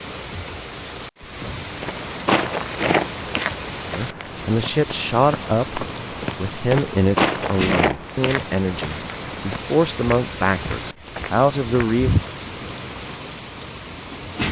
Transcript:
And the ship shot up with him in it alone. In energy, he forced the monk backwards, out of the reef.